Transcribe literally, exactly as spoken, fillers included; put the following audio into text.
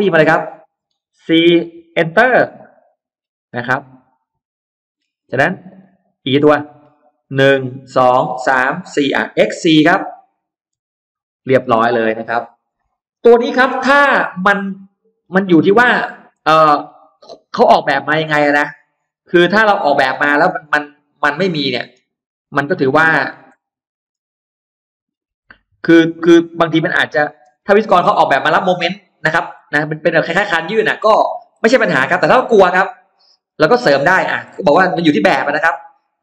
พิมพ์อะไรครับ C enter นะครับจากนั้นอีกตัวหนึ่ง สอง สาม สี่อ่ะ เอ็กซ์ ซี ครับเรียบร้อยเลยนะครับตัวนี้ครับถ้ามันมันอยู่ที่ว่าเออเขาออกแบบมายังไงนะคือถ้าเราออกแบบมาแล้วมันมันมันไม่มีเนี่ยมันก็ถือว่าคือคือบางทีมันอาจจะถ้าวิศวกรเขาออกแบบมารับโมเมนต์นะครับนะเป็นเป็นคล้ายๆคานยืดนะก็ไม่ใช่ปัญหาครับแต่ถ้ากลัวครับเราก็เสริมได้อ่ะก็บอกว่ามันอยู่ที่แบบนะครับ